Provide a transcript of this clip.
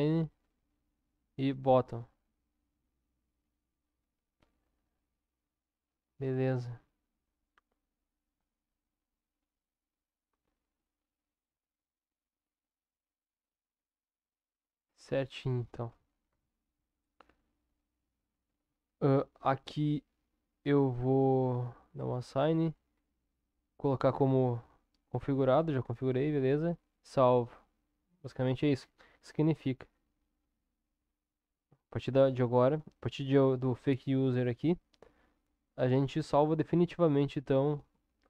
e bottom. Beleza. Certinho, então. Aqui eu vou dar uma assign, colocar como configurado, já configurei, beleza? Salvo. Basicamente é isso. Significa. A partir de agora, a partir do fake user aqui, a gente salva definitivamente então